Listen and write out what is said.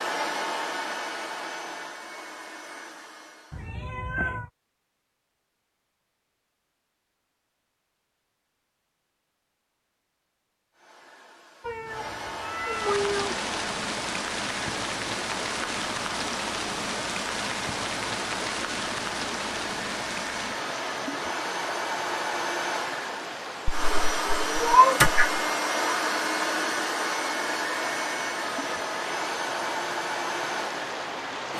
(no speech)